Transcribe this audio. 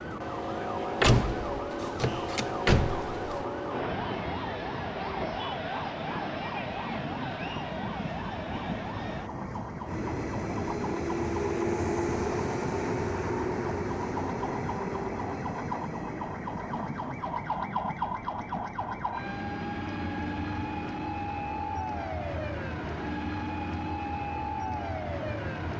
(no speech)